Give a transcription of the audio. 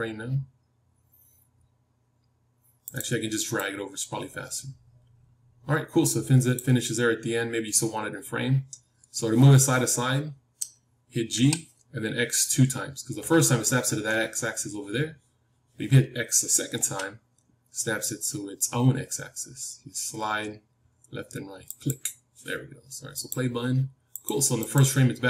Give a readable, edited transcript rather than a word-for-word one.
right now. Actually, I can just drag it over. It's probably faster. All right, cool. So it finishes there at the end. Maybe you still want it in frame. So to move it side to side, hit G and then X 2 times. Because the first time it snaps it to that X-axis over there. But if you hit X the second time, it snaps it to its own X-axis. You slide left and right. Click. There we go. Sorry. So play button. Cool. So in the first frame, it's back.